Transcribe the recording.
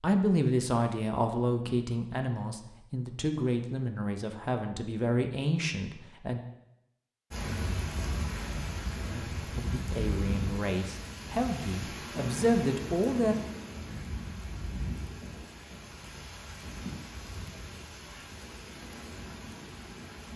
I believe this idea of locating animals in the two great luminaries of heaven to be very ancient and of the Aryan race. Have you observed that all that